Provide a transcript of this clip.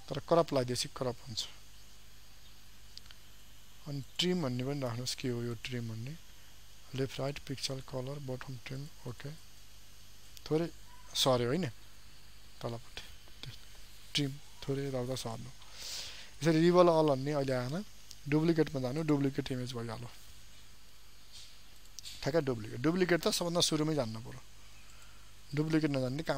तर करप लाग्दैछ करप हुन्छ अनि ट्रिम भन्ने पनि राख्नुस् के हो यो ट्रिम भन्ने left right pixel colour button trim okay थोरै सर्यो हैन तलपट्टि ट्रिम थोरै राख्दा सर्नु यसरी रिभल अल भन्ने अहिले आएन डुप्लिकेटमा जानु डुप्लिकेट इमेज भइहाल्यो ठ्याक्कै डुप्लिकेट त सबभन्दा सुरुमै जान्नु पर्यो डुप्लिकेट नजान्ने